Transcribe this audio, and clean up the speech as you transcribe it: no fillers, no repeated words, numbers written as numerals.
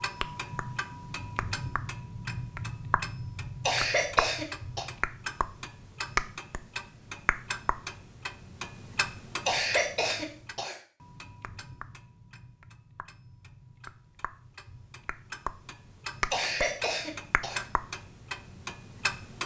(no speech)